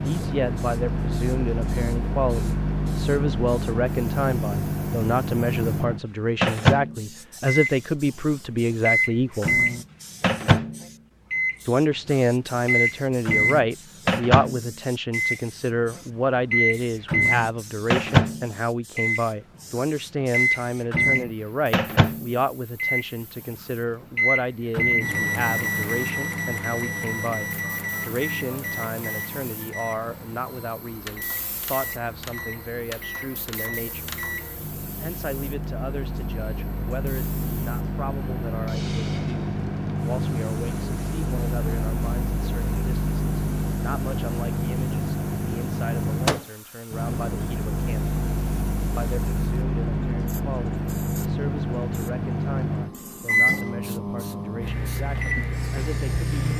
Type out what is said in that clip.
these yet by their presumed and apparent equality serve as well to reckon time by, though not to measure the parts of duration exactly, as if they could be proved to be exactly equal. To understand time and eternity aright, we ought with attention to consider what idea it is we have of duration and how we came by it. To understand time and eternity aright, we ought with attention to consider what idea it is we have of duration and how we came by it. Duration, time, and eternity are, not without reason, thought to have something very abstruse in their nature. Hence I leave it to others to judge whether it be not probable that our ideas do, whilst we are awake, succeed one another in our minds at certain distances, not much unlike the images in the inside of a lantern turned round by the heat of a candle. By their presumed and apparent quality, serve as well to reckon time by, though not to measure the parts of duration exactly, as if they could be